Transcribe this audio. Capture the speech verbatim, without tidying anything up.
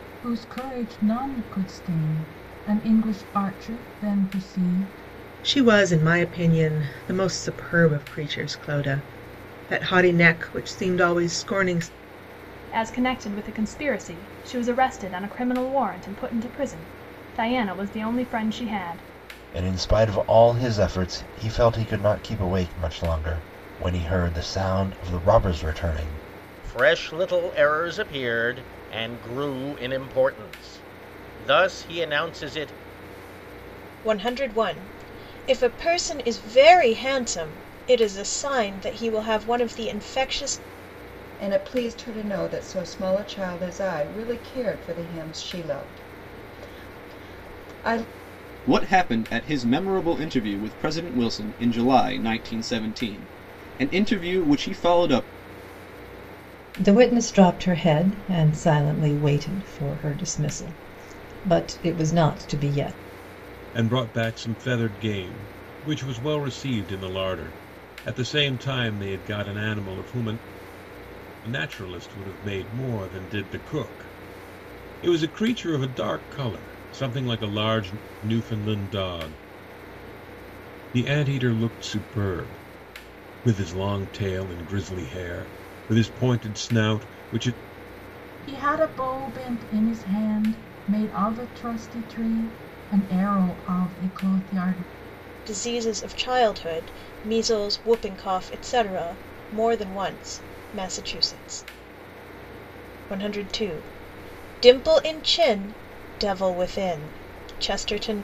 whose courage none could stay, an English archer then perceived. She was, in my opinion, the most superb of creatures, Clodagh. That haughty neck, which seemed always scorning... As connected with a conspiracy, she was arrested on a criminal warrant and put into prison. Diana was the only friend she had. And in spite of all his efforts, he felt he could not keep awake much longer, when he heard the sound of the robbers returning. Fresh little errors appeared, and grew in importance. Thus he announces it. one hundred one. If a person is very handsome, it is a sign that he will have one of the infectious... And it pleased her to know that so small a child as I really cared for the hymns she loved. I... What happened at his memorable interview with President Wilson in July nineteen seventeen? An interview which he followed up. The witness dropped her head and silently waited for her dismissal. But it was not to be yet. And brought back some feathered game, which was well received in the larder. At the same time they had got an animal of whom a naturalist would have made more than did the cook. It was a creature of a dark color, something like a large Newfoundland dog. The anteater looked superb, with his long tail and grizzly hair, with his pointed snout, which it... He had a bow bent in his hand, made of a trusty tree, an arrow of a cloth-yard. Diseases of childhood, measles, whooping cough, et cetera, more than once. Massachusetts. one hundred two. Dimple in chin, devil within. Chesterton,